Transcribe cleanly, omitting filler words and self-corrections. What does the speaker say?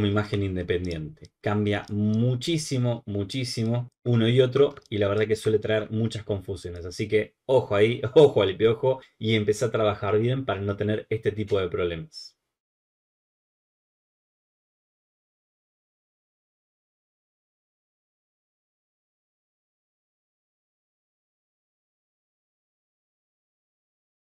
imagen independiente. Cambia muchísimo, muchísimo uno y otro, y la verdad que suele traer muchas confusiones. Así que ojo ahí, ojo al piojo, y empecé a trabajar bien para no tener este tipo de problemas.